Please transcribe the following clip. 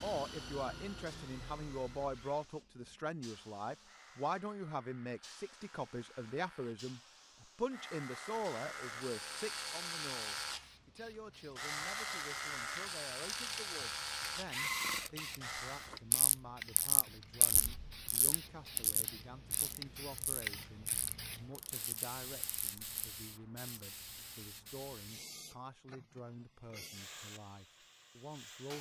Or if you are interested in having your boy brought up to the strenuous life, why don't you have him make 60 copies of the aphorism, "A punch in the solar is worth 6 on the nose." You tell your children never to whistle until they are out of the wood. Then, thinking perhaps the man might be partly drowned, the young castaway began to put into operation as much of the directions as he remembered for restoring partially drowned persons to life. Once rose